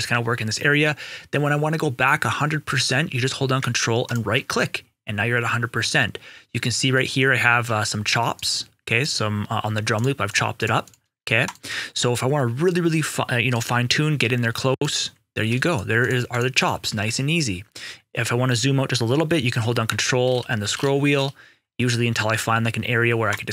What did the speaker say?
just kind of work in this area. Then when I want to go back 100%, you just hold down Control and right click, and now you're at 100%. You can see right here I have some chops. Okay, some on the drum loop, I've chopped it up. Okay, so if I want to really fine tune, get in there close. There you go. There are the chops, nice and easy. If I want to zoom out just a little bit, you can hold down Control and the scroll wheel, usually until I find like an area where I could